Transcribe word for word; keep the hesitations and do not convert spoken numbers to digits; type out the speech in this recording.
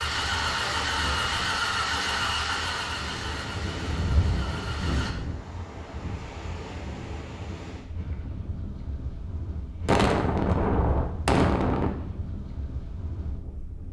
(no speech)